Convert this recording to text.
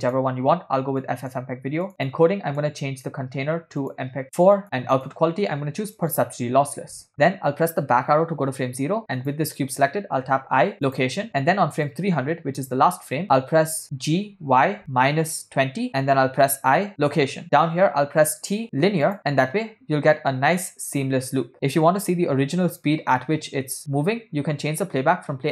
whichever one you want. I'll go with FFmpeg video. Encoding, I'm going to change the container to MPEG-4, and output quality, I'm going to choose perceptually lossless. Then I'll press the back arrow to go to frame 0, and with this cube selected, I'll tap I, location, and then on frame 300, which is the last frame, I'll press G, Y, -20, and then I'll press I, location. Down here, I'll press T, linear, and that way you'll get a nice seamless loop. If you want to see the original speed at which it's moving, you can change the playback from play